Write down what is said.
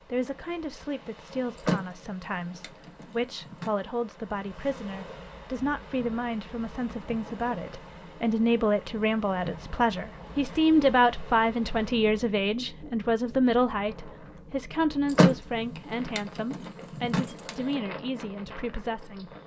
There is a kind of sleep that steals upon us sometimes, which, while it holds the body prisoner, does not free the mind from a sense of things about it, and enable it to ramble at its pleasure. He seemed about 25 years of age, and was of the middle height. His countenance was frank and handsome, and his demeanour easy and prepossessing.